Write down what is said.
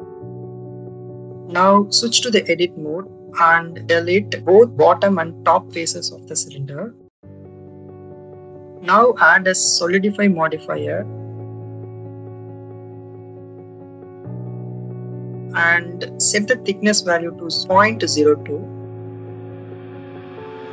Now switch to the edit mode and delete both bottom and top faces of the cylinder. Now add a solidify modifier and set the thickness value to 0.02.